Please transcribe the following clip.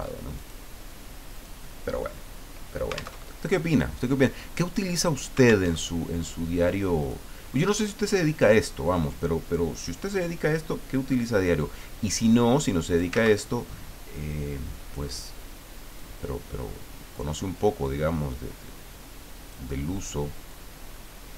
¿no? Pero bueno. ¿Usted qué opina? ¿Qué utiliza usted en su diario? Yo no sé si usted se dedica a esto, vamos, pero si usted se dedica a esto, ¿qué utiliza a diario? Y si no se dedica a esto, pues, pero conoce un poco, digamos, del uso